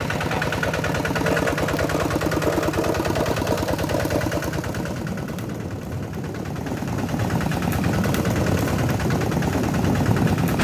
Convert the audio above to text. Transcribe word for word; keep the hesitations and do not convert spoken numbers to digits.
(no speech)